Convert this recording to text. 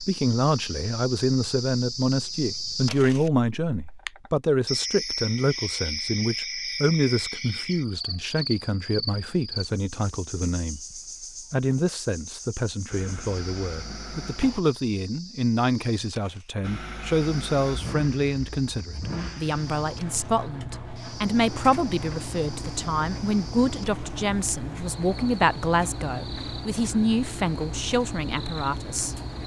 Speaking largely, I was in the Cevennes at Monastier, and during all my journey. But there is a strict and local sense in which only this confused and shaggy country at my feet has any title to the name. And in this sense the peasantry employ the word. But the people of the inn, in 9 cases out of 10, show themselves friendly and considerate. The umbrella in Scotland, and may probably be referred to the time when good Dr. Jamson was walking about Glasgow with his new-fangled sheltering apparatus.